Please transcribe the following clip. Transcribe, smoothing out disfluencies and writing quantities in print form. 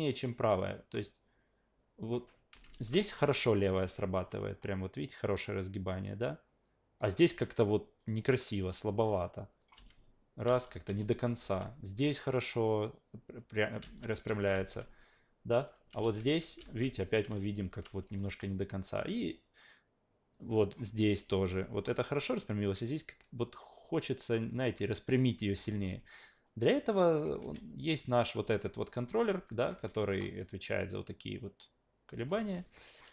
чем правая. То есть вот здесь хорошо левая срабатывает. Прям вот видите, хорошее разгибание, да? А здесь как-то вот некрасиво, слабовато. Раз, как-то не до конца. Здесь хорошо распрямляется, да? А вот здесь, видите, опять мы видим, как вот немножко не до конца. И вот здесь тоже. Вот это хорошо распрямилось, а здесь вот хочется, знаете, распрямить ее сильнее. Для этого есть наш вот этот вот контроллер, да, который отвечает за вот такие вот колебания.